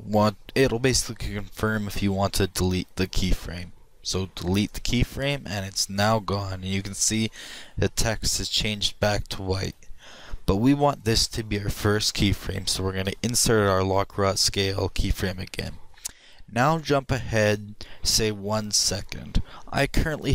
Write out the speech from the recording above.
it'll basically confirm if you want to delete the keyframe. So delete the keyframe and it's now gone, and you can see the text has changed back to white. But we want this to be our first keyframe, so we're going to insert our Lockrot scale keyframe again. Now jump ahead, say 1 second. I currently